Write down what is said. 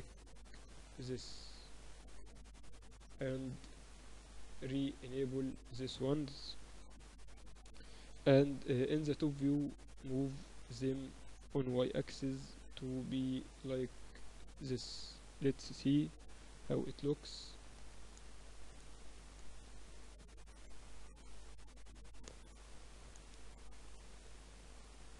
this and re-enable this ones, and in the top view move them on y-axis to be like this. Let's see how it looks.